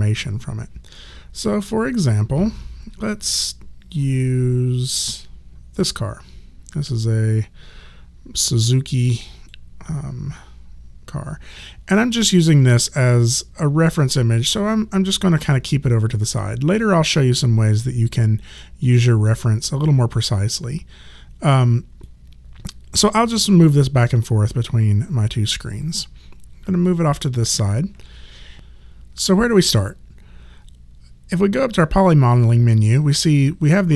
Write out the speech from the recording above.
information from it. So for example, let's use this car. This is a Suzuki car, and I'm just using this as a reference image, so I'm just going to kind of keep it over to the side. Later I'll show you some ways that you can use your reference a little more precisely. So I'll just move this back and forth between my two screens. I'm going to move it off to this side. So where do we start? If we go up to our poly modeling menu, we see we have the